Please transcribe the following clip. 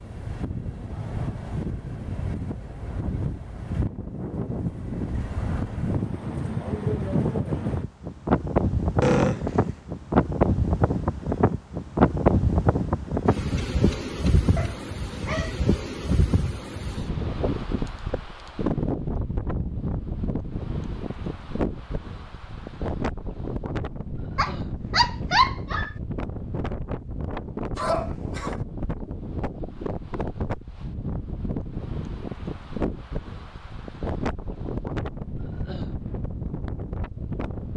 (no speech)